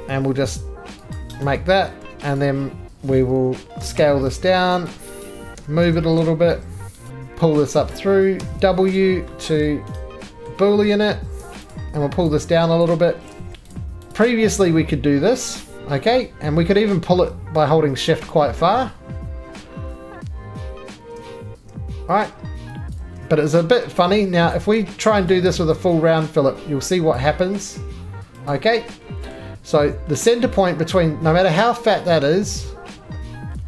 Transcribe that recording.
and we'll just make that, and then we will scale this down, move it a little bit, pull this up through, W to Boolean it, and we'll pull this down a little bit. Previously we could do this, okay, and we could even pull it by holding shift quite far. Alright, but it's a bit funny. Now if we try and do this with a full round fillet, you'll see what happens. Okay, so the center point between, no matter how fat that is,